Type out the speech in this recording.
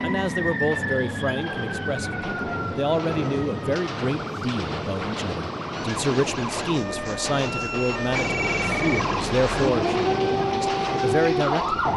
And as they were both very frank and expressive people, they already knew a very great deal about each other, and Sir Richmond's schemes for a scientific world management of fuel was therefore, she realized, a very direct one.